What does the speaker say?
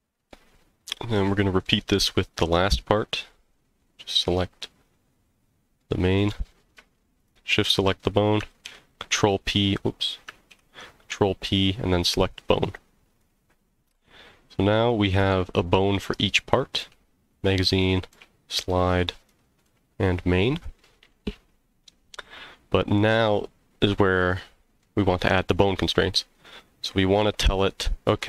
And then we're going to repeat this with the last part. Just select the main, shift select the bone, Control P, Control P, and then select bone. So now we have a bone for each part: magazine, slide, and main. But now is where we want to add the bone constraints. So we want to tell it, okay,